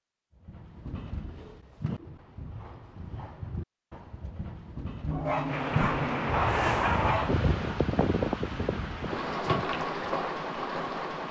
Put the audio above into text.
(no speech)